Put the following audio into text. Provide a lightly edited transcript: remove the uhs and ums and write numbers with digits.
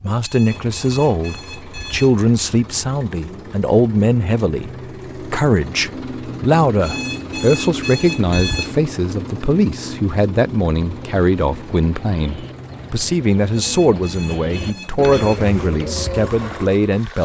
Master Nicholas is old. Children sleep soundly, and old men heavily. Courage! Louder! Ursus recognized the faces of the police who had that morning carried off Gwynplaine. Perceiving that his sword was in the way, he tore it off angrily, scabbard, blade, and belt.